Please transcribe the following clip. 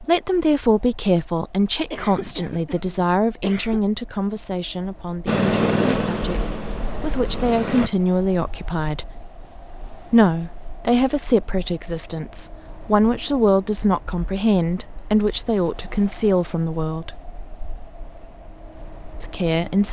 Let them therefore be careful and check constantly the desire of entering into conversation upon the interesting subjects with which they are continually occupied. No, they have a separate existence, one which the world does not comprehend, and which they ought to conceal from the world. Care in